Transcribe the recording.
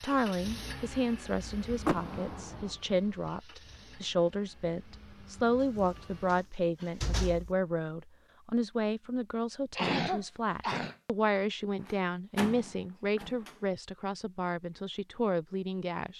Tarling, his hands thrust into his pockets, his chin dropped, his shoulders bent, slowly walked the broad pavement of the Edgware Road on his way from the girl's hotel to his flat. The wire as she went down and missing raked her wrist across a barb until she tore a bleeding gash.